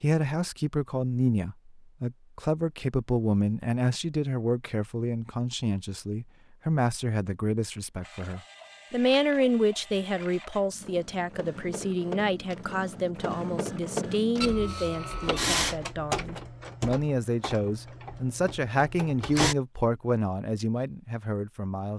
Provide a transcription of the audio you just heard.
He had a housekeeper called Nina, a clever, capable woman, and as she did her work carefully and conscientiously, her master had the greatest respect for her. The manner in which they had repulsed the attack of the preceding night had caused them to almost disdain in advance the attack at dawn. Money as they chose, and such a hacking and hewing of pork went on as you might have heard for miles.